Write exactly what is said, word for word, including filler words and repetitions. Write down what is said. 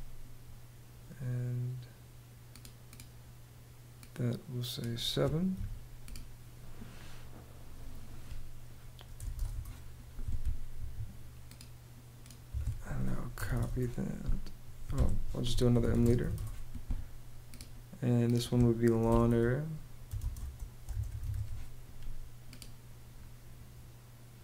and that will say seven. And I'll copy that. Oh, I'll just do another emulator. And this one would be lawn area.